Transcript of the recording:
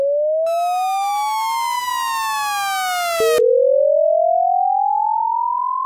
(no speech)